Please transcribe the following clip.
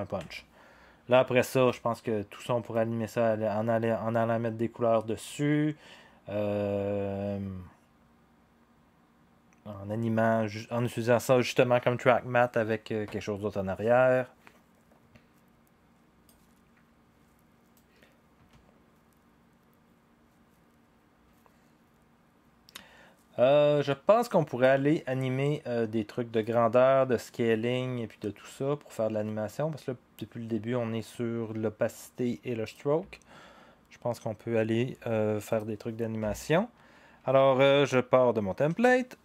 un punch. Là, après ça, je pense que tout ça, on pourrait animer ça en allant mettre des couleurs dessus. En utilisant ça justement comme track mat avec quelque chose d'autre en arrière. Je pense qu'on pourrait aller animer des trucs de grandeur, de scaling et puis de tout ça pour faire de l'animation. Parce que là, depuis le début, on est sur l'opacité et le stroke. Je pense qu'on peut aller faire des trucs d'animation. Alors, je pars de mon template.